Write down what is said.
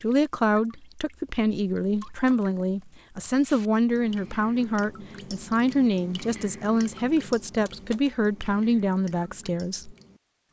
Julia Cloud took the pen eagerly, tremblingly, a sense of wonder in her pounding heart, and signed her name just as Ellen's heavy footsteps could be heard pounding down the back stairs.